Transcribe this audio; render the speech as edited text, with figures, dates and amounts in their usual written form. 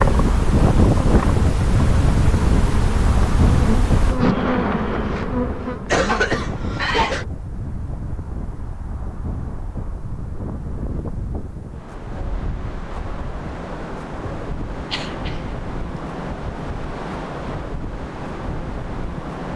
(no speech)